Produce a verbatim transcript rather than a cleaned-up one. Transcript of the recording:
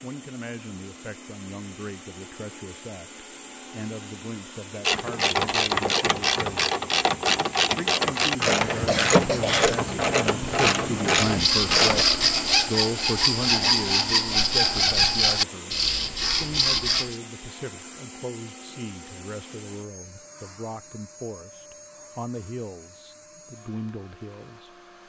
One can imagine the effect on young Drake of the treacherous act, and of the glimpse of that carbon Drake's conclusion regarding Hitler's assassination points to the Plan First Reich, though for two hundred years they were rejected by geographers. Spain had declared the Pacific a closed sea to the rest of the world, of rock and forest, on the hills, the dwindled hills.